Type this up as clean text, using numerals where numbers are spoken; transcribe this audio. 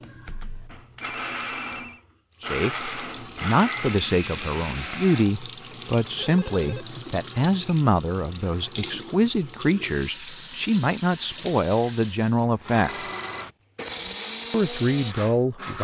Shake, not for the sake of her own beauty, but simply that as the mother of those exquisite creatures she might not spoil the general effect. 2 or 3 dull